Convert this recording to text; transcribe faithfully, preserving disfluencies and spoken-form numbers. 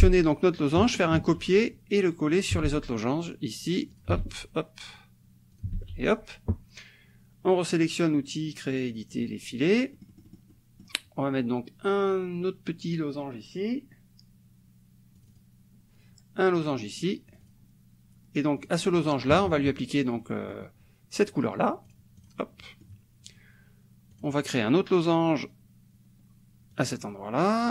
donc notre losange, faire un copier et le coller sur les autres losanges. Ici, hop, hop, et hop. On resélectionne outils, créer, éditer les filets. On va mettre donc un autre petit losange ici. Un losange ici. Et donc à ce losange là, on va lui appliquer donc euh, cette couleur là. Hop. On va créer un autre losange à cet endroit là.